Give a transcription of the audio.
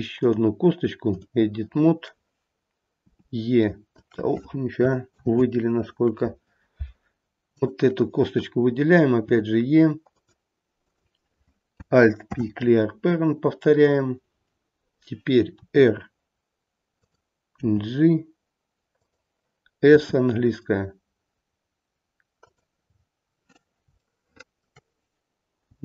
Еще одну косточку. Edit Mode E. Ох, нифига, выделено сколько. Вот эту косточку выделяем. Опять же E. Alt P Clear Parent повторяем. Теперь R. G. S английская.